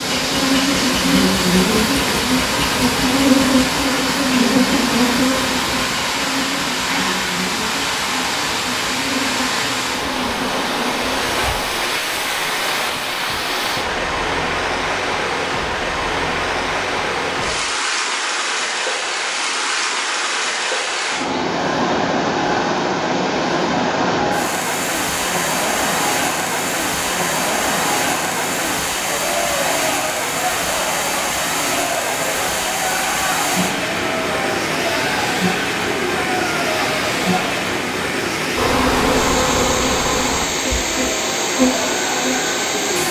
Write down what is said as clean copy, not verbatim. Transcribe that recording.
(no speech)